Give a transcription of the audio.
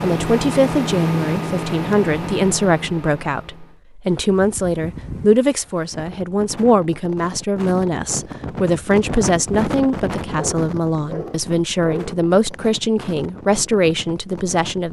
On the 25th of January, 1500, the insurrection broke out, and 2 months later, Ludovic Sforza had once more become master of Milaness, where the French possessed nothing but the castle of Milan, thus ensuring to the most Christian king restoration to the possession of